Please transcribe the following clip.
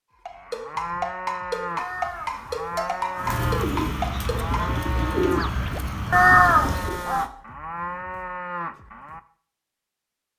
(no speech)